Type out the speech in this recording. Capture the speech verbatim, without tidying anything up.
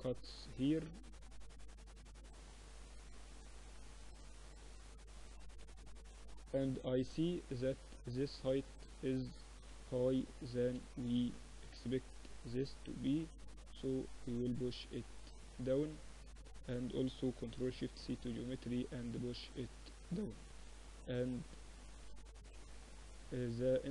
cuts here. And I see that this height is higher than we expect this to be, so we will push it down, and also control shift C to geometry and push it down. And uh, the